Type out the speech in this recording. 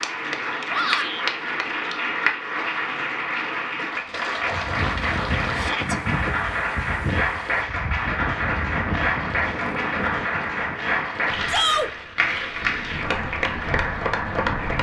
(no speech)